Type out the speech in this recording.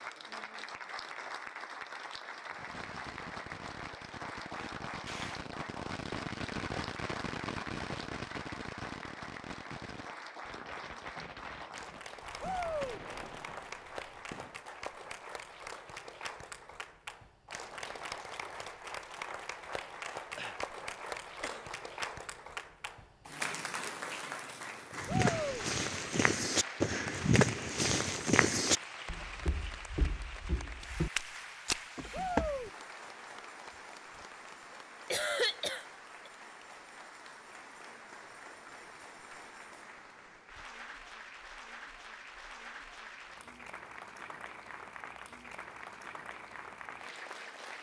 (no speech)